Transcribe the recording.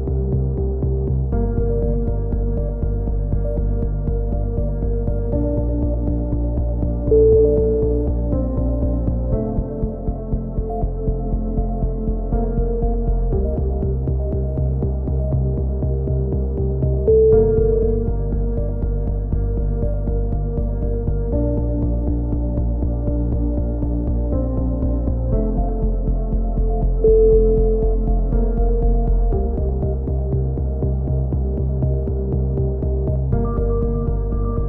(no speech)